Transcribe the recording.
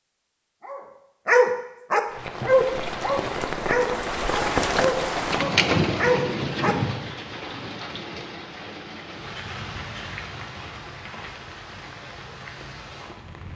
(no speech)